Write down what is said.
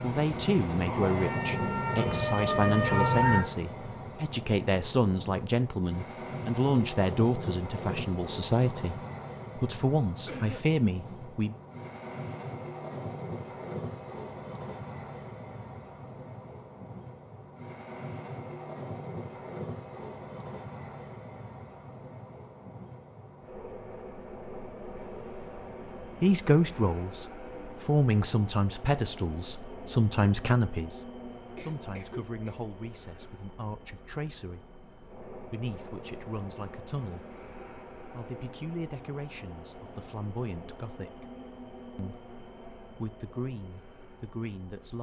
They too may grow rich, exercise financial ascendancy, educate their sons like gentlemen, and launch their daughters into fashionable society. But for once, I fear me, we These ghost rolls, forming sometimes pedestals, sometimes canopies, sometimes covering the whole recess with an arch of tracery, beneath which it runs like a tunnel, are the peculiar decorations of the flamboyant Gothic, with the green that's